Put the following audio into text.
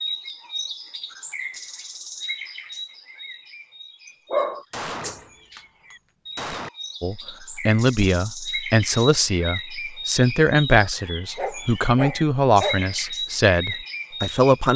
and Libya and Cilicia sent their ambassadors, who coming to Holofernes said, I fell upon